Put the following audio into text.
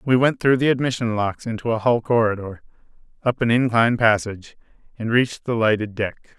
We went through the admission locks into a hull corridor, up an incline passage, and reached the lighted deck.